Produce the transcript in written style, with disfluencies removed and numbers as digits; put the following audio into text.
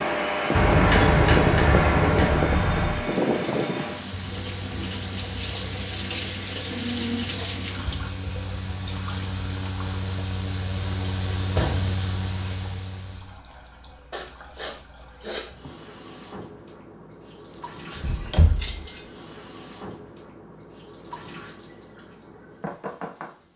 (no speech)